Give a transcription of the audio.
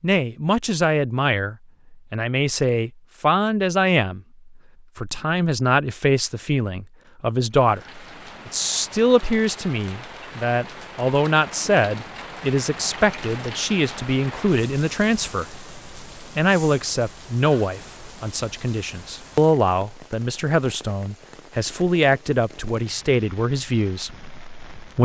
Nay, much as I admire, and I may say fond as I am, for time has not effaced the feeling, of his daughter, it still appears to me that, although not said, it is expected that she is to be included in the transfer, and I will accept no wife on such conditions. I will allow that Mr. Heatherstone has fully acted up to what he stated were his views